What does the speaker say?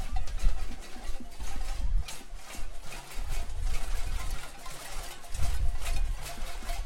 (no speech)